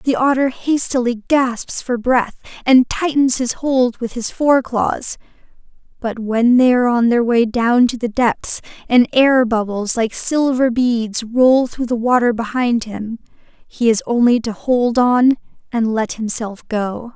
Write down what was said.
The otter hastily gasps for breath and tightens his hold with his foreclaws. But when they are on their way down to the depths and air bubbles like silver beads roll through the water behind him, he is only to hold on and let himself go.